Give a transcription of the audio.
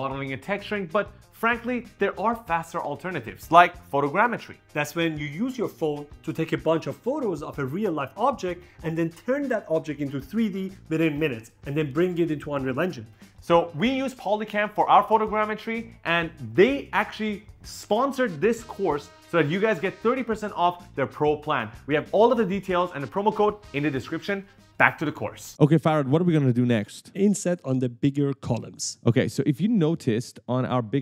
modeling and texturing, but frankly, there are faster alternatives, like photogrammetry. That's when you use your phone to take a bunch of photos of a real-life object and then turn that object into 3D within minutes, and then bring it into Unreal Engine. So we use Polycam for our photogrammetry, and they actually sponsored this course so that you guys get 30% off their pro plan. We have all of the details and the promo code in the description. Back to the course. Okay, Farad, what are we going to do next? Inset on the bigger columns. Okay, so if you noticed on our big